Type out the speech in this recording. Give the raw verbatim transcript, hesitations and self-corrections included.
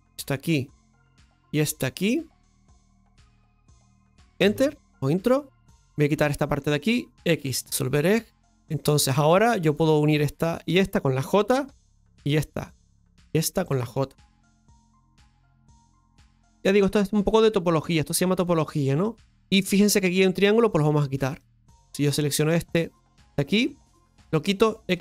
Está aquí. Y está aquí. Enter o intro. Voy a quitar esta parte de aquí. X, disolver egg. Entonces ahora yo puedo unir esta y esta con la J. Y esta. Y esta con la J. Ya digo, esto es un poco de topología. Esto se llama topología, ¿no? Y fíjense que aquí hay un triángulo, pues lo vamos a quitar. Si yo selecciono este de aquí, lo quito, X